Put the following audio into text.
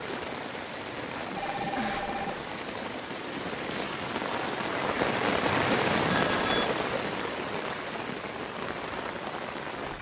(no speech)